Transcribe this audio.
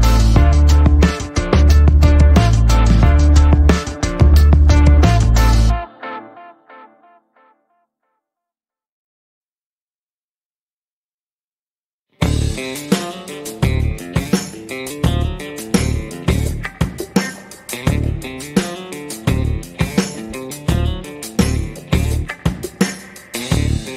(no speech)